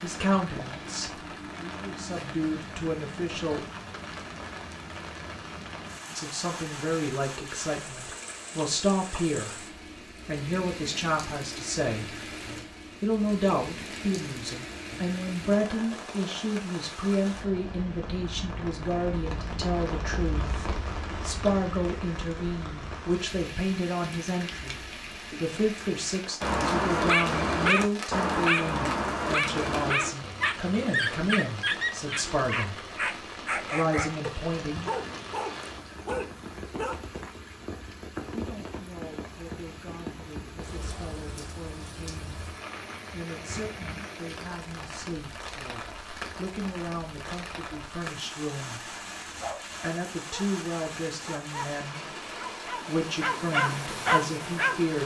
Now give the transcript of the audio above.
His countenance subdued to an official something very like excitement. We'll stop here and hear what this chap has to say. It'll no doubt be amusing. And when Breton issued his peremptory invitation to his guardian to tell the truth, Spargo intervened, which they painted on his entry. The 5th or 6th to go down Middle Temple Lane, answered Allison. Come in, said Spargo, rising and pointing. And it's certain they had no sleep, looking around the comfortably furnished room, and at the 2 well-dressed young men, which it framed as if he feared